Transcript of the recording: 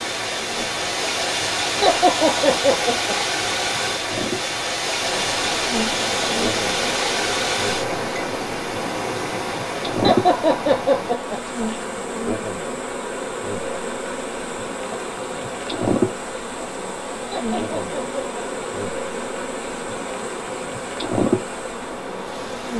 (no speech)